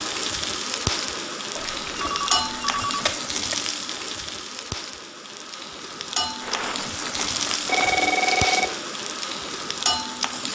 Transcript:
(no speech)